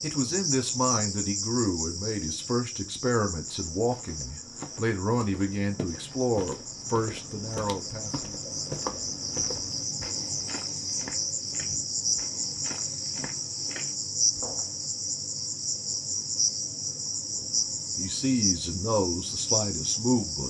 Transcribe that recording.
It was in this mine that he grew and made his first experiments in walking. Later on, he began to explore first the narrow paths. He sees and knows the slightest movement